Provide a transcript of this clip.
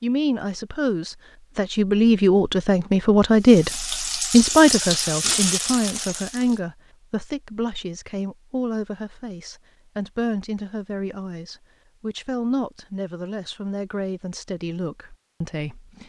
You mean, I suppose, that you believe you ought to thank me for what I did." In spite of herself, in defiance of her anger, the thick blushes came all over her face, and burnt into her very eyes, which fell not, nevertheless, from their grave and steady look.